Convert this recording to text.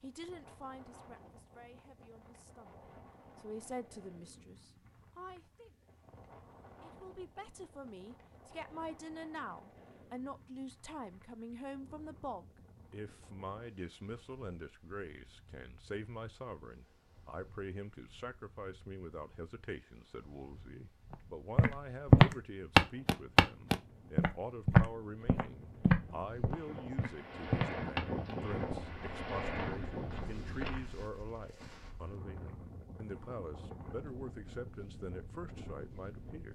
He didn't find his breakfast very heavy on his stomach, so he said to the mistress, "I think it will be better for me to get my dinner now, and not lose time coming home from the bog." "If my dismissal and disgrace can save my sovereign, I pray him to sacrifice me without hesitation," said Wolsey. "But while I have liberty of speech with him, and aught of power remaining, I will use it to his advantage. Threats, expostulations, entreaties are alike unavailing. In the palace, better worth acceptance than at first sight might appear.